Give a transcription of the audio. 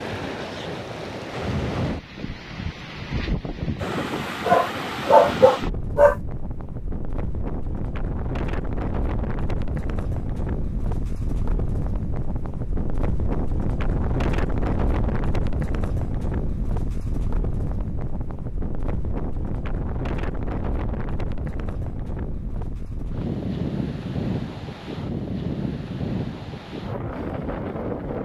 (no speech)